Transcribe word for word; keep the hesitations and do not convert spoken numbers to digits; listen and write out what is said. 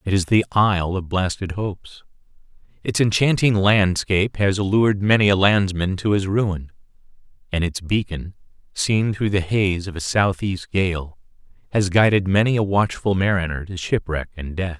It is the Isle of Blasted Hopes. Its enchanting landscape has allured many a landsman to his ruin, and its beacon, seen through the haze of a southeast gale, has guided many a watchful mariner to shipwreck and death.